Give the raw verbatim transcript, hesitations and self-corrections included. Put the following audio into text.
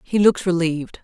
He looked relieved.